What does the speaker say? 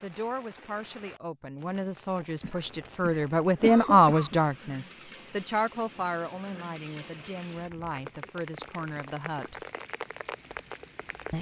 The door was partially open. One of the soldiers pushed it further, but within all was darkness, the charcoal fire only lighting with a dim red light the furthest corner of the hut.